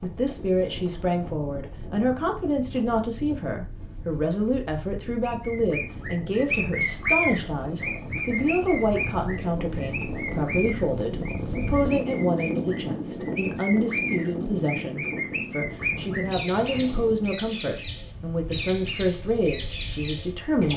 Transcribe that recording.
With this spirit she sprang forward, and her confidence did not deceive her. Her resolute effort threw back the lid, and gave to her astonished eyes the view of a white cotton counterpane, properly folded, reposing at one end of the chest, in undisputed possession; for she could have neither repose nor comfort, and with the sun's first rays she was determined